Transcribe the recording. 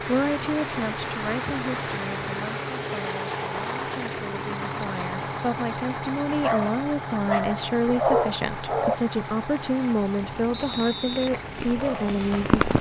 Were I to attempt to write the history of the months that followed the long chapter would be required. But my testimony along this line is surely sufficient. Such an opportune moment filled the hearts of their heathen enemies with